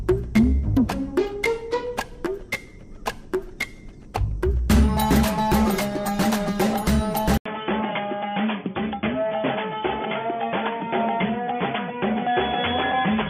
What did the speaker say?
(no speech)